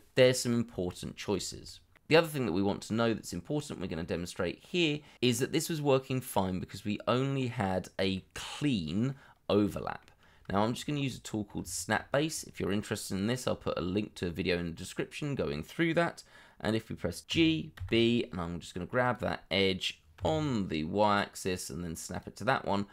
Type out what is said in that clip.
There's some important choices. The other thing that we want to know that's important, we're going to demonstrate here, is that this was working fine because we only had a clean overlap. Now I'm just going to use a tool called Snapbase. If you're interested in this, I'll put a link to a video in the description going through that. And if we press G, B, and I'm just going to grab that edge on the Y-axis and then snap it to that one,